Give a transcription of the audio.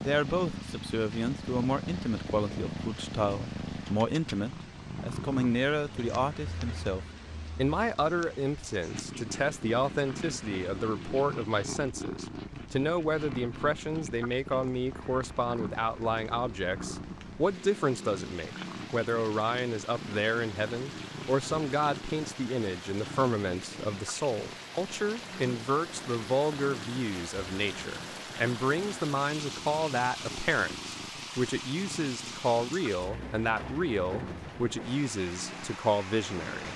They are both subservient to a more intimate quality of Puig's style, more intimate, as coming nearer to the artist himself. In my utter impotence to test the authenticity of the report of my senses, to know whether the impressions they make on me correspond with outlying objects, what difference does it make, whether Orion is up there in heaven, or some god paints the image in the firmament of the soul? Culture inverts the vulgar views of nature, and brings the mind to call that apparent, which it uses to call real, and that real, which it uses to call visionary.